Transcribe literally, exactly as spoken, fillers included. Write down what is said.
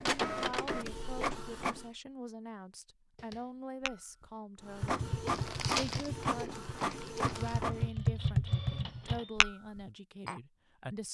How the approach of the procession was announced, and only this calmed her. A good party, rather indifferent looking, totally uneducated, and